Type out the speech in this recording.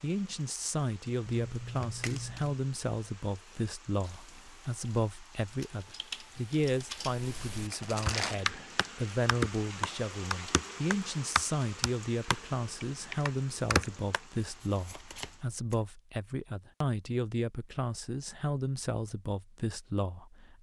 The ancient society of the upper classes held themselves above this law, as above every other. The years finally produce around the head a venerable dishevelment. The ancient society of the upper classes held themselves above this law, as above every other. The society of the upper classes held themselves above this law,